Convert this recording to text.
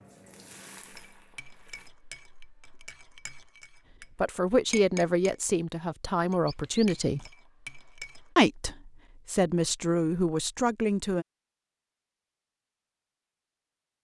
but for which he had never yet seemed to have time or opportunity. "Right," said Miss Drew, who was struggling to